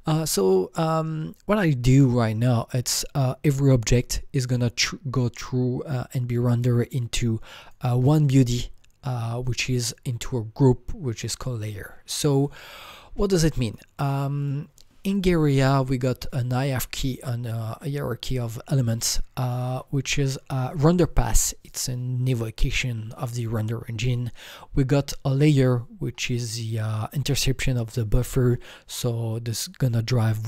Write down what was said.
What I do right now, it's every object is gonna go through and be rendered into one beauty, which is into a group which is called layer. So what does it mean? In Gaia, we got an hierarchy of elements, which is render path. It's an evocation of the render engine. We got a layer, which is the interception of the buffer. So this is gonna drive